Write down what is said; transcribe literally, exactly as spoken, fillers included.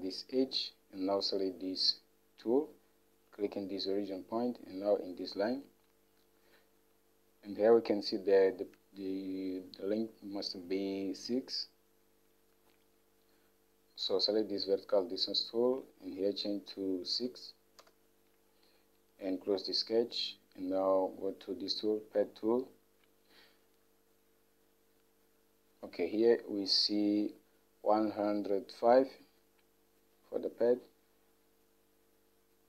this edge and now select this tool, clicking this origin point and now in this line, and here we can see that the, the, the length must be six. So select this vertical distance tool and here change to six and close the sketch, and now go to this tool, pad tool. Okay, here we see one hundred five for the pad.